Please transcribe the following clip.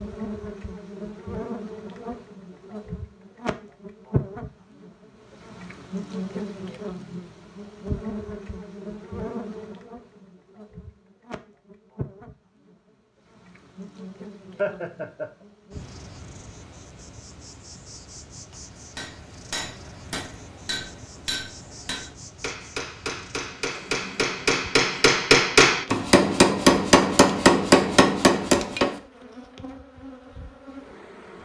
(no speech)